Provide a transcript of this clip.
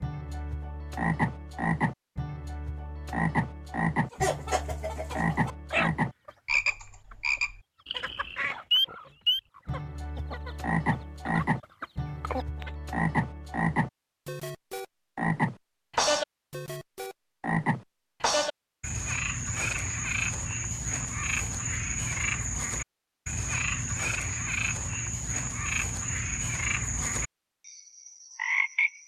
(no speech)